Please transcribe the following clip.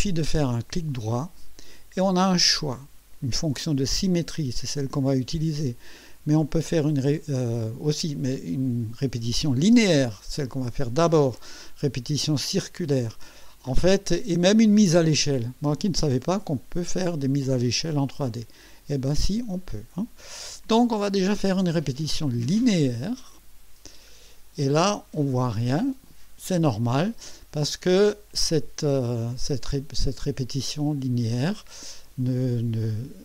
suffit de faire un clic droit et on a un choix. Une fonction de symétrie, c'est celle qu'on va utiliser. Mais on peut faire une répétition linéaire, celle qu'on va faire d'abord, répétition circulaire. En fait, et même une mise à l'échelle. Moi qui ne savais pas qu'on peut faire des mises à l'échelle en 3D. Eh bien si, on peut. Hein. Donc on va déjà faire une répétition linéaire. Et là, on ne voit rien. C'est normal, parce que cette répétition linéaire